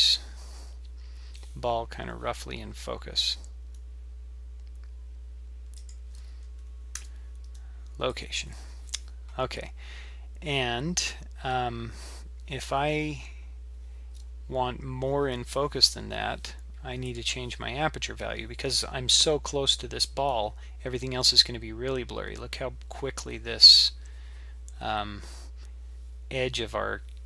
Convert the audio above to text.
ball kind of roughly in focus. Location. Okay, and if I want more in focus than that, I need to change my aperture value because I'm so close to this ball, everything else is going to be really blurry. Look how quickly this edge of our